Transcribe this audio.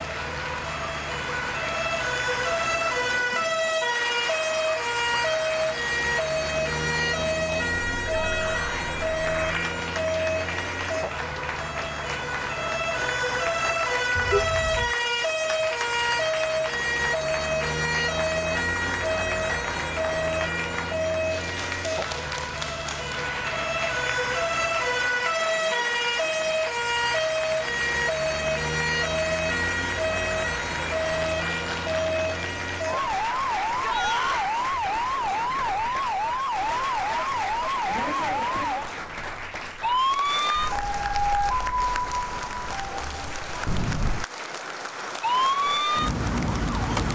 (no speech)